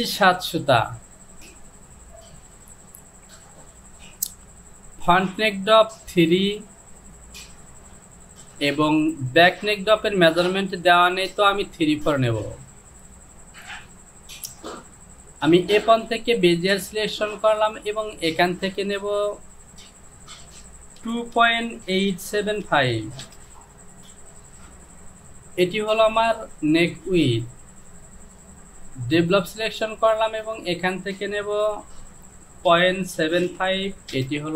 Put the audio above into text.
7 সুতা ফ্রন্ট নেক ড্রপ 3 এবং back neck ড্রপের measurement দেওয়া নেই তো আমি 3/4 নেব আমি এ পয়েন্ট থেকে বেজিয়ার সিলেকশন করলাম এবং এখান থেকে নেব 2.875 এটি হলো আমার নেক উইথ ডেভেলপ সিলেকশন করলাম এবং এখান থেকে নেব 0.75 এটি হলো